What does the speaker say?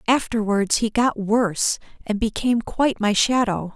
Afterwards he got worse and became quite my shadow.